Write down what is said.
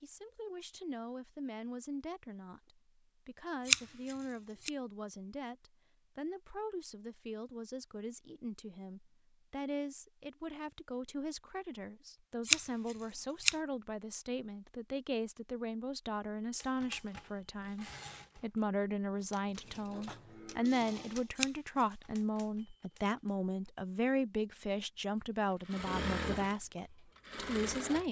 He simply wished to know if the man was in debt or not, because if the owner of the field was in debt, then the produce of the field was as good as eaten to him. That is, it would have to go to his creditors. Those assembled were so startled by this statement that they gazed at the Rainbow's daughter in astonishment for a time. It muttered in a resigned tone, and then it would turn to trot and moan. At that moment a very big fish jumped about in the bottom of the basket. To lose his knife.